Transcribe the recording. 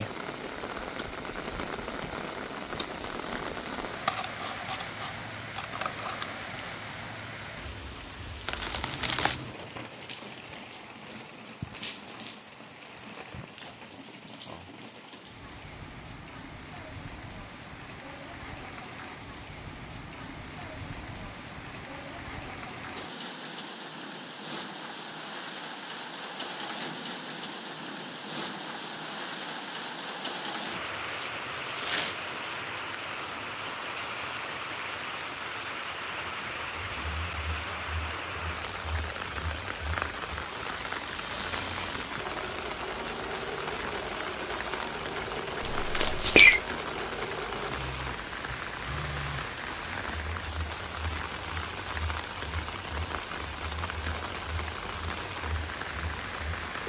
(no speech)